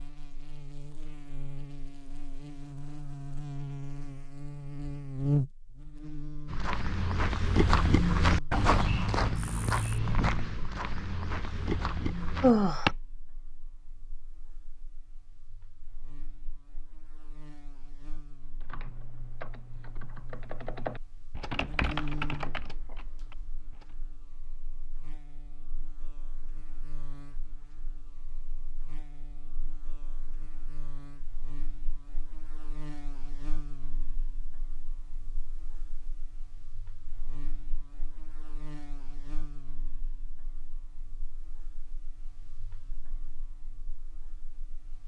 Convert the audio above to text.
Oh.